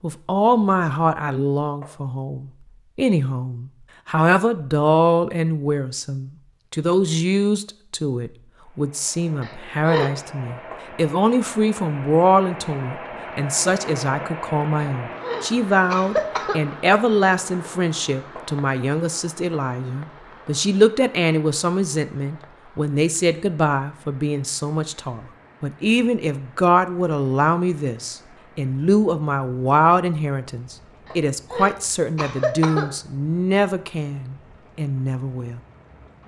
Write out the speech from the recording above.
With all my heart I long for home, any home, however dull and wearisome to those used to it, would seem a paradise to me, if only free from broil and torment, and such as I could call my own. She vowed an everlasting friendship to my younger sister Elijah, but she looked at Annie with some resentment when they said goodbye for being so much taller. But even if God would allow me this, in lieu of my wild inheritance, it is quite certain that the Doones never can and never will.